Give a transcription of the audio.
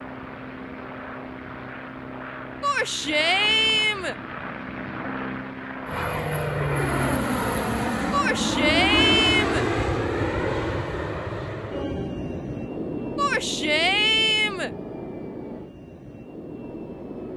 For shame! For shame! For shame!